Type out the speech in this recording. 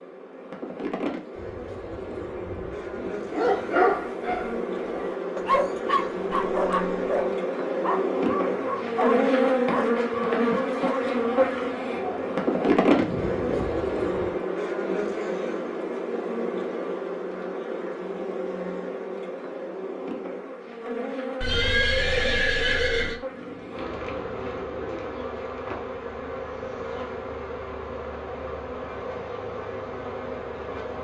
(no speech)